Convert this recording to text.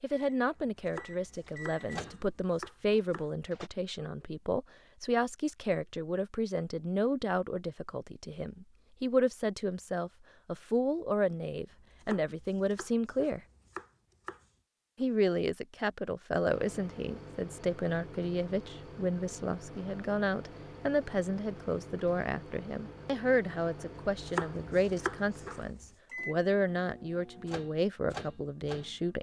If it had not been a characteristic of Levin's to put the most favorable interpretation on people, Swiaski's character would have presented no doubt or difficulty to him. He would have said to himself, a fool or a knave, and everything would have seemed clear. "He really is a capital fellow, isn't he?" said Stepan Arkadyevitch, when Veslovsky had gone out, and the peasant had closed the door after him. "I heard how it's a question of the greatest consequence, whether or not you are to be away for a couple of days shooting.